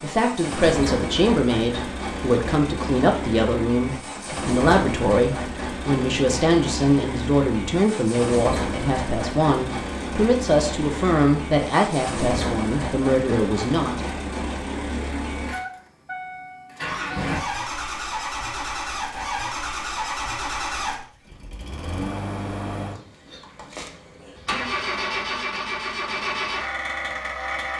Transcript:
The fact of the presence of a chambermaid, who had come to clean up the yellow room, in the laboratory, when M. Stangerson and his daughter returned from their walk at 1:30, permits us to affirm that at 1:30 the murderer was not.